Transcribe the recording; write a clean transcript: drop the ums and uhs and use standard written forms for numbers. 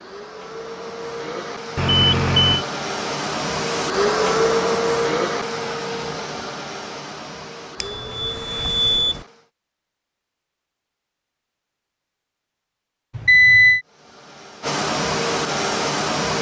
(no speech)